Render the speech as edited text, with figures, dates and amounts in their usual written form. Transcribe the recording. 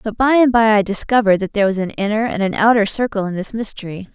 But by and by I discovered that there was an inner and an outer circle in this mystery.